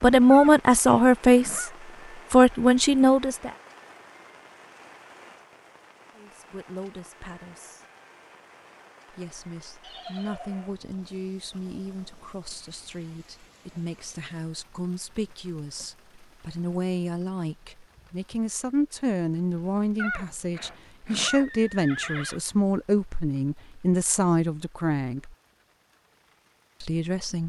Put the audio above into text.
But the moment I saw her face, first when she noticed that face with lotus petals. Yes, miss. Nothing would induce me even to cross the street. It makes the house conspicuous, but in a way I like. Making a sudden turn in the winding passage, he showed the adventurers a small opening in the side of the crag. Clear dressing.